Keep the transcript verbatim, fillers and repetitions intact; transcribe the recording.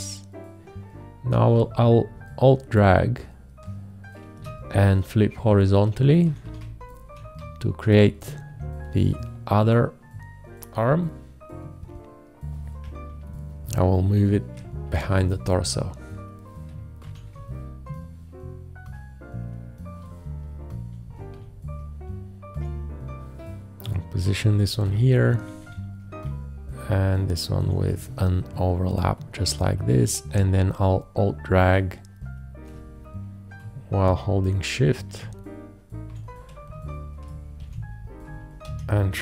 Now I'll, I'll alt drag and flip horizontally to create the other arm. I will move it behind the torso. I'll position this one here and this one with an overlap just like this, and then I'll alt drag while holding shift and